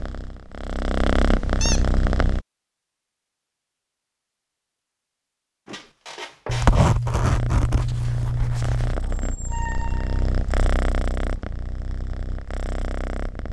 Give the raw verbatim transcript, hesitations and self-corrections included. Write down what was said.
(no speech)